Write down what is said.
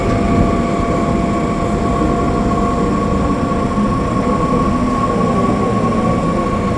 (no speech)